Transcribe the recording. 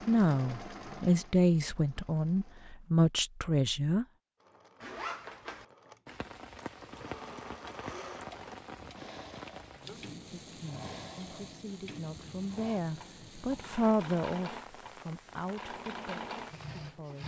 Now, as days went on, much treasure it proceeded not from there, but farther off, from out the depths of the forest.